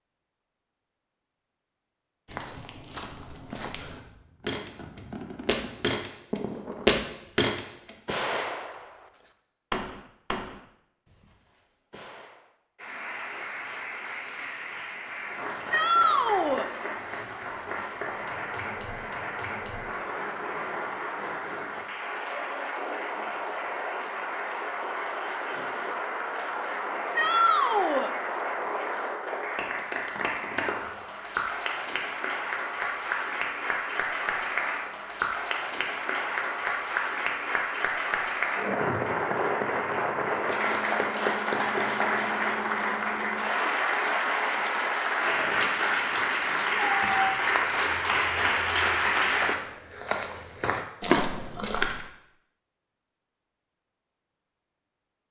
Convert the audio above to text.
(no speech)